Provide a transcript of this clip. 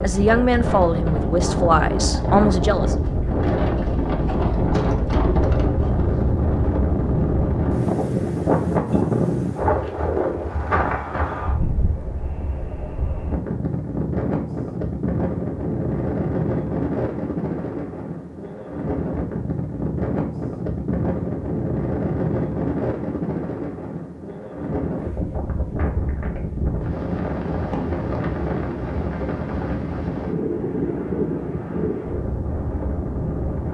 as the young man followed him with wistful eyes, almost jealous.